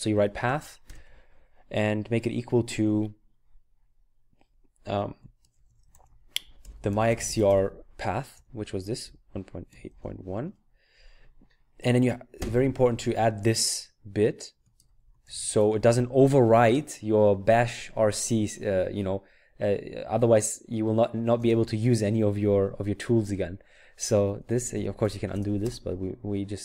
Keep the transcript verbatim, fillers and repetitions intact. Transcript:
So you write path and make it equal to um, the MyXCR path, which was this one point eight point one. And then you very important to add this bit so it doesn't overwrite your bash R C, uh, you know, uh, otherwise you will not not be able to use any of your of your tools again. So this, of course, you can undo this, but we we just